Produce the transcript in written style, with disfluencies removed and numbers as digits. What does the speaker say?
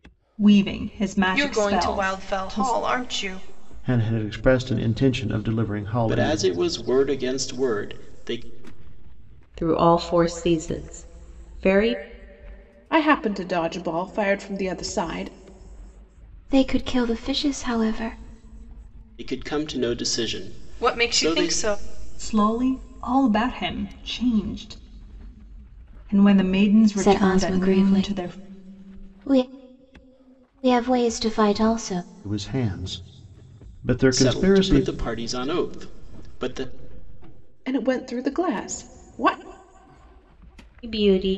weaving his magic spells. You're going to Wildfell Hall, aren't you? Hannah had expressed an intention of delivering Holly. But as it was word against word, they... Through all 4 seasons. I happened to dodge a ball fired from the other side. They could kill the fishes, however. They could come to no decision. What makes you think so? Slowly, all about him changed. And when the maidens returned at noon to their... We have ways to fight also. It was hands. But their conspiracy... to put the parties on oath. And it went through the glass. What? Beauty.